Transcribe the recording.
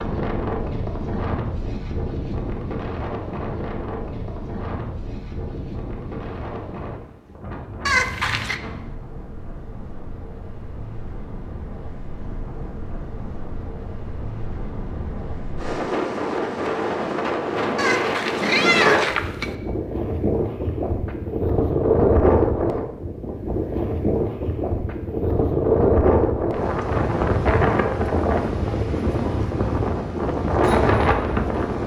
(no speech)